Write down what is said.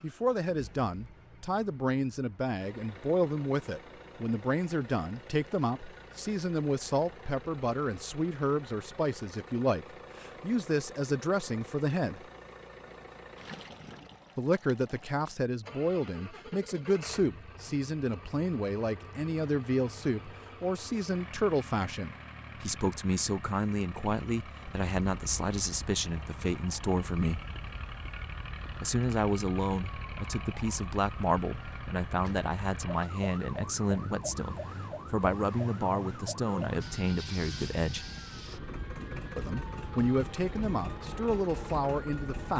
Before the head is done, tie the brains in a bag and boil them with it. When the brains are done, take them up, season them with salt, pepper, butter, and sweet herbs or spices if you like. Use this as a dressing for the head. The liquor that the calf's head is boiled in makes a good soup, seasoned in a plain way like any other veal soup, or seasoned turtle fashion. He spoke to me so kindly and quietly that I had not the slightest suspicion of the fate in store for me. As soon as I was alone, I took the piece of black marble, and I found that I had to my hand an excellent whetstone, for by rubbing the bar with the stone I obtained a very good edge. When you have taken them up, stir a little flour into the fat